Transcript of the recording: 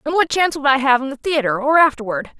And what chance would I have in the theater or afterward?